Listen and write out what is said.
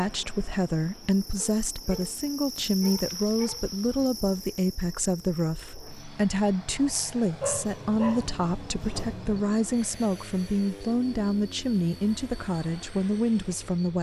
thatched with heather and possessed but a single chimney that rose but little above the apex of the roof, and had 2 slates set on the top to protect the rising smoke from being blown down the chimney into the cottage when the wind was from the west.